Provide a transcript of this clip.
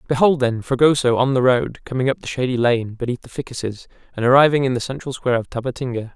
Behold then Fragoso on the road, coming up the shady lane beneath the ficuses, and arriving in the central square of Tabatinga.